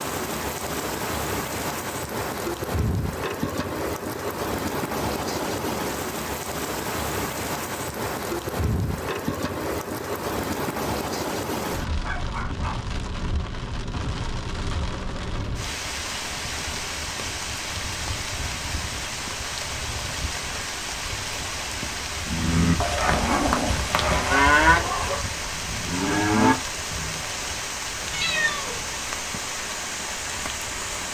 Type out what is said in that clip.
(no speech)